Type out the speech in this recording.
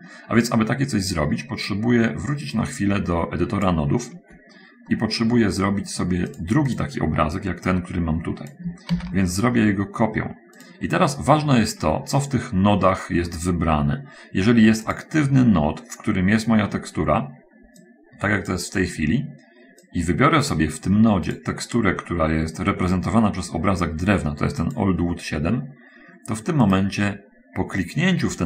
A więc, aby takie coś zrobić, potrzebuję wrócić na chwilę do edytora nodów i potrzebuję zrobić sobie drugi taki obrazek, jak ten, który mam tutaj. Więc zrobię jego kopię. I teraz ważne jest to, co w tych nodach jest wybrane. Jeżeli jest aktywny nod, w którym jest moja tekstura, tak jak to jest w tej chwili, i wybiorę sobie w tym nodzie teksturę, która jest reprezentowana przez obrazek drewna, to jest ten Old Wood 7, to w tym momencie po kliknięciu w ten